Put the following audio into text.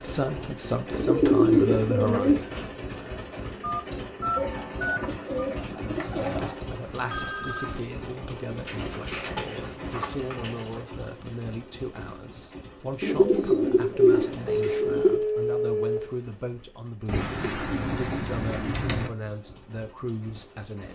The sun had sunk some time below the horizon. The stars had at last disappeared altogether in the great squall. We saw the lower of her for nearly 2 hours. One shot cut the aftermast main shroud, another went through the boat on the booms, and each other pronounced their cruise at an end.